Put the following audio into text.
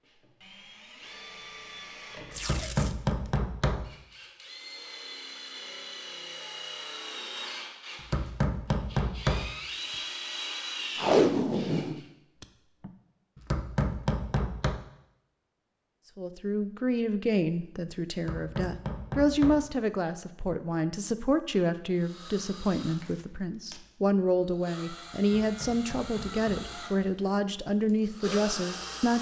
Through greed of gain than through terror of death. Rose, you must have a glass of port wine to support you after your disappointment with the prince. One rolled away, and he had some trouble to get it, for it had lodged underneath the dresser, not